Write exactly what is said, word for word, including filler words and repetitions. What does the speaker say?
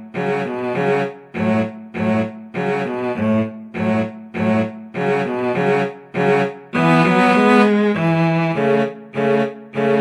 (no speech)